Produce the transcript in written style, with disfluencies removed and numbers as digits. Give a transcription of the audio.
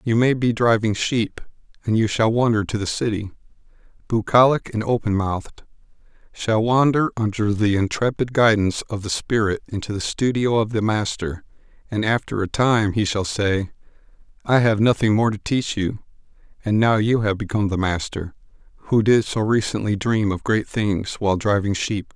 You may be driving sheep, and you shall wander to the city. Bucolic and open-mouthed, shall wander under the intrepid guidance of the Spirit into the studio of the Master, and after a time he shall say, I have nothing more to teach you, and now you have become the Master, who did so recently dream of great things while driving sheep.